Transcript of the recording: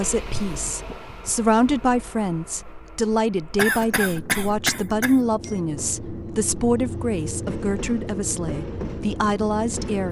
was at peace, surrounded by friends, delighted day by day to watch the budding loveliness, the sportive grace of Gertrude Eversley, the idolized heiress.